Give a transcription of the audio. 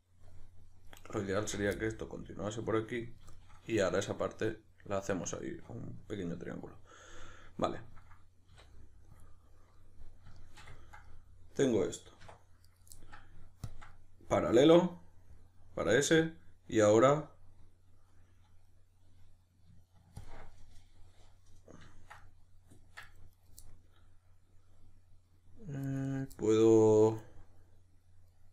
Lo ideal sería que esto continuase por aquí y ahora esa parte la hacemos ahí, un pequeño triángulo. Vale. Tengo esto. Paralelo para ese y ahora puedo